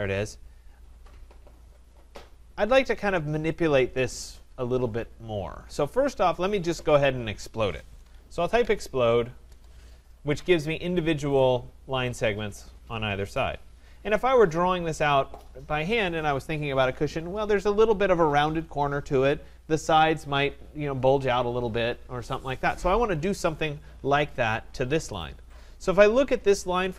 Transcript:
There it is. I'd like to kind of manipulate this a little bit more. So first off, let me just go ahead and explode it. So I'll type explode, which gives me individual line segments on either side. And if I were drawing this out by hand and I was thinking about a cushion, well, there's a little bit of a rounded corner to it. The sides might, bulge out a little bit or something like that. So I want to do something like that to this line. So if I look at this line